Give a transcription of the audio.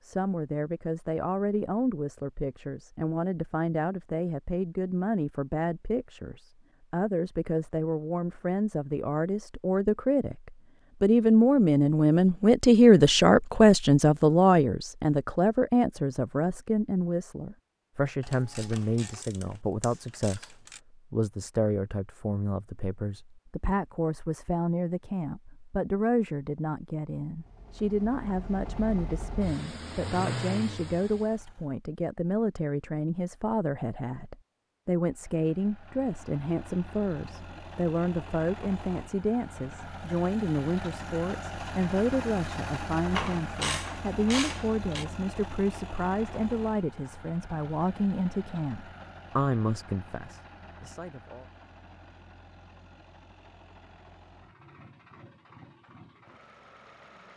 Some were there because they already owned Whistler Pictures and wanted to find out if they had paid good money for bad pictures. Others because they were warm friends of the artist or the critic. But even more men and women went to hear the sharp questions of the lawyers and the clever answers of Ruskin and Whistler. Fresh attempts had been made to signal, but without success. Was the stereotyped formula of the papers. The pack horse was found near the camp, but DeRosier did not get in. She did not have much money to spend, but thought James should go to West Point to get the military training his father had had. They went skating, dressed in handsome furs. They learned the folk and fancy dances, joined in the winter sports, and voted Russia a fine country. At the end of 4 days, Mr. Prue surprised and delighted his friends by walking into camp. I must confess, the sight of all...